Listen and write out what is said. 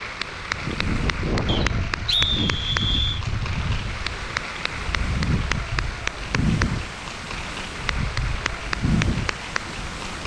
(no speech)